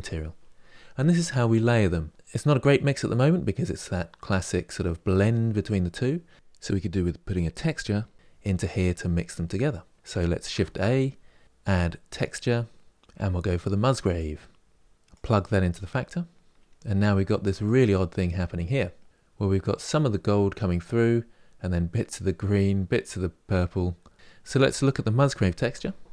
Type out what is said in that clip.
material. And this is how we layer them. It's not a great mix at the moment because it's that classic sort of blend between the two. So we could do with putting a texture into here to mix them together. So let's Shift A, add texture, and we'll go for the Musgrave. Plug that into the factor. And now we've got this really odd thing happening here, where we've got some of the gold coming through, and then bits of the green, bits of the purple. So let's look at the Musgrave texture.